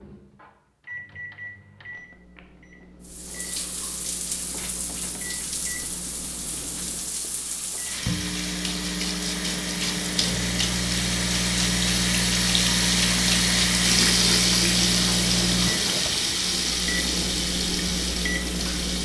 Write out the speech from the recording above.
(no speech)